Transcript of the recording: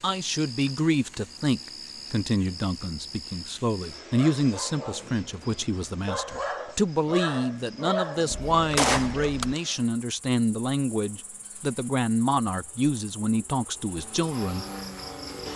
"I should be grieved to think," continued Duncan, speaking slowly and using the simplest French of which he was the master, "to believe that none of this wise and brave nation understand the language that the Grand Monarch uses when he talks to his children."